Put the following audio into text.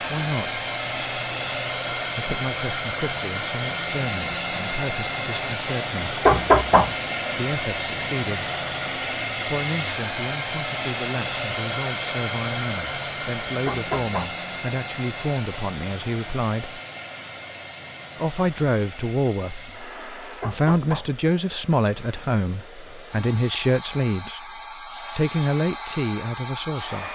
Why not? I put my question quickly and somewhat sternly, on purpose to disconcert him. The effort succeeded. For an instant he unconsciously relapsed into his old servile manner, bent low before me, and actually fawned upon me as he replied. Off I drove to Walworth, and found Mr. Joseph Smollett at home, and in his shirt sleeves, taking a late tea out of a saucer.